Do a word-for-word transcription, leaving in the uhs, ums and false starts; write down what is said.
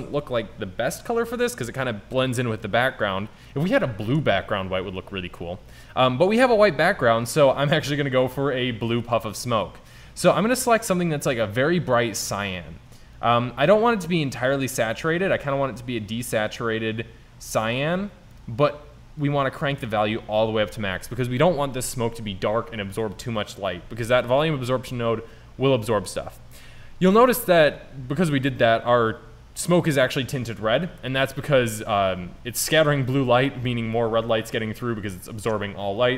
look like the best color for this because it kind of blends in with the background. If we had a blue background, white would look really cool. Um, but we have a white background, so I'm actually going to go for a blue puff of smoke. So I'm going to select something that's like a very bright cyan. Um, I don't want it to be entirely saturated. I kind of want it to be a desaturated cyan, but we want to crank the value all the way up to max because we don't want this smoke to be dark and absorb too much light because that volume absorption node will absorb stuff. You'll notice that because we did that, our smoke is actually tinted red, and that's because um, it's scattering blue light, meaning more red light's getting through because it's absorbing all light.